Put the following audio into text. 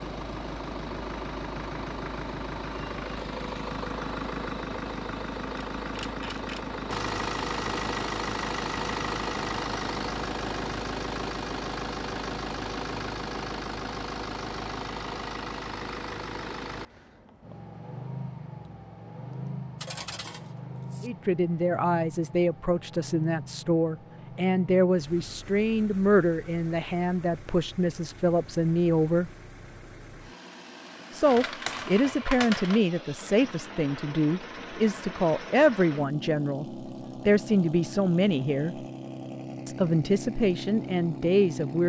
Hatred in their eyes as they approached us in that store, and there was restrained murder in the hand that pushed Mrs. Phillips and me over. So, it is apparent to me that the safest thing to do is to call everyone General. There seem to be so many here. Of anticipation and days of weary